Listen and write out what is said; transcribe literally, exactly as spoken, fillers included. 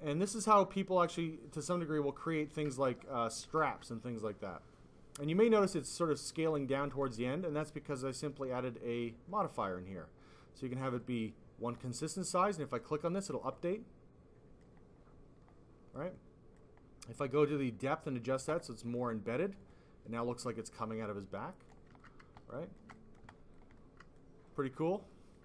and this is how people actually, to some degree, will create things like uh, straps and things like that. And you may notice it's sort of scaling down towards the end, and that's because I simply added a modifier in here. So you can have it be one consistent size, and if I click on this, it'll update. Right? If I go to the depth and adjust that so it's more embedded, it now looks like it's coming out of his back. Right? Pretty cool.